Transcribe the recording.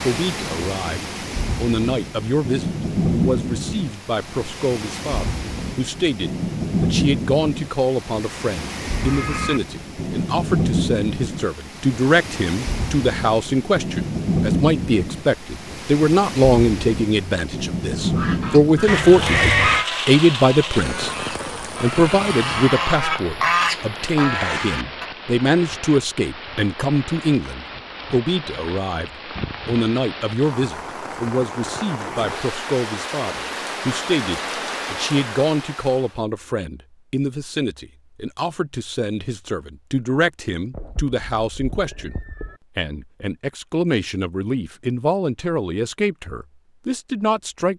Kobika arrived on the night of your visit was received by Proskova's father, who stated that she had gone to call upon a friend in the vicinity and offered to send his servant to direct him to the house in question. As might be expected, they were not long in taking advantage of this, for within a fortnight, aided by the prince and provided with a passport obtained by him, they managed to escape and come to England. Kobita arrived on the night of your visit and was received by Proskova's father, who stated that she had gone to call upon a friend in the vicinity and offered to send his servant to direct him to the house in question. And an exclamation of relief involuntarily escaped her. This did not strike